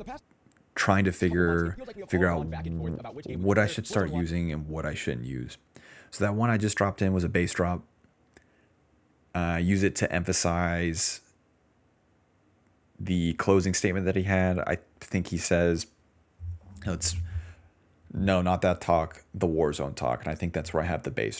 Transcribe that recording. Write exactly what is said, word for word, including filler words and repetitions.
trying to figure figure out what I should start using and what I shouldn't use. So that one I just dropped in was a bass drop. I uh, use it to emphasize the closing statement that he had. I think he says, "It's no, not that talk, the war zone talk," and I think that's where I have the bass